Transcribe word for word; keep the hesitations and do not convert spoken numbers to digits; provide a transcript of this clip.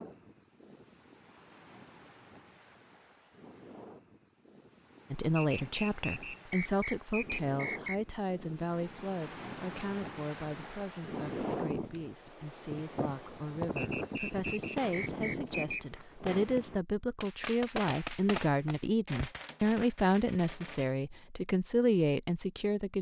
In a later chapter. In Celtic folk tales, high tides and valley floods are accounted for by the presence of a great beast in sea, loch, or river. Professor Sayce has suggested that it is the biblical tree of life in the Garden of Eden, apparently found it necessary to conciliate and secure the